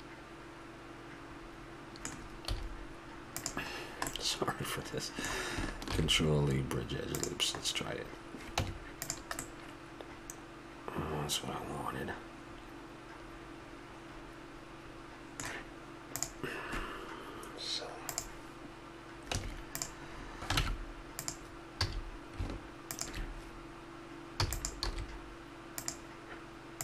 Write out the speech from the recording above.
Sorry for this. Control-E, bridge edge loops. Let's try it. Oh, that's what I wanted. So.